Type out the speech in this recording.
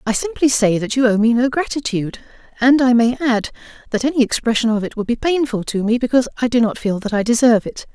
I simply say that you owe me no gratitude, and I may add that any expression of it would be painful to me because I do not feel that I deserve it.